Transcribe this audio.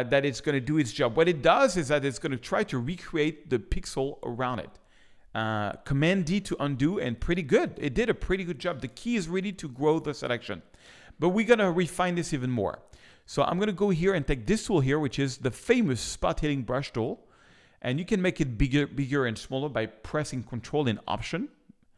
that it's going to do its job. What it does is that it's going to try to recreate the pixel around it. Command D to undo, and pretty good. It did a pretty good job. The key is really to grow the selection. But we're going to refine this even more. So I'm going to go here and take this tool here, which is the famous spot healing brush tool. And you can make it bigger and smaller by pressing Control and Option.